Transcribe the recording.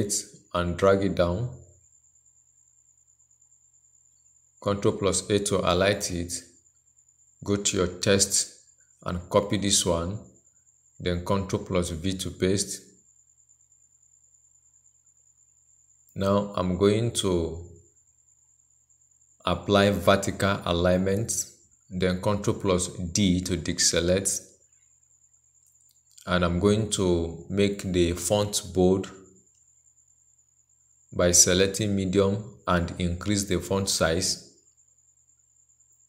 and drag it down. Ctrl+A to highlight it. Go to your text and copy this one. Then Ctrl+V to paste. Now I'm going to apply vertical alignment. Then Ctrl+D to deselect. And I'm going to make the font bold by selecting medium and increase the font size.